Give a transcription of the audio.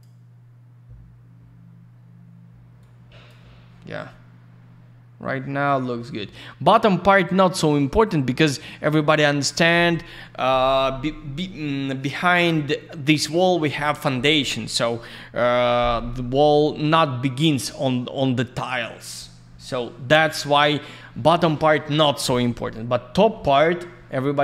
Yeah. Right now looks good. Bottom part not so important because everybody understand behind this wall we have foundation, so the wall not begins on the tiles. So that's why bottom part not so important, but top part everybody